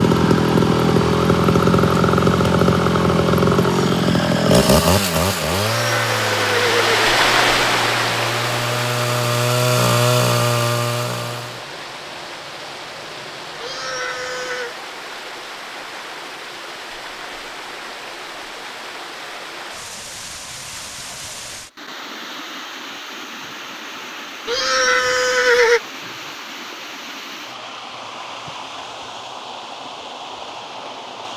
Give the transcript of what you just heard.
(no speech)